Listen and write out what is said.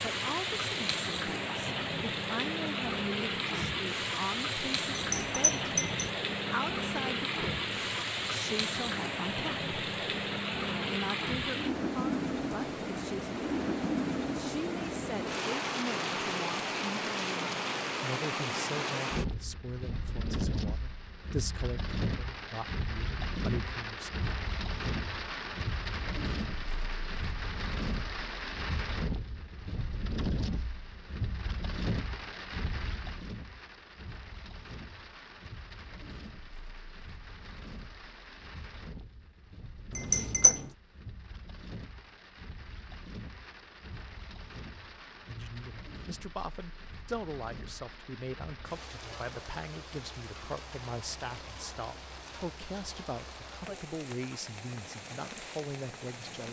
But all the same, sometimes, if I know how to pick to sleep on the princess's bedroom outside the court, she shall have my cat. I'll not do her any harm, but if she's wicked, she may set 8 men to watch in her room." "Never been so bad that the spoiler influences the water? Discolored clothing, rotten meat, and utter dreams of vanity." Ingenuity. "Mr. Boffin, don't allow yourself to be made uncomfortable by the pang it gives me to part from my staff and stall, or cast about for profitable ways and means of not falling that Glegg's jealous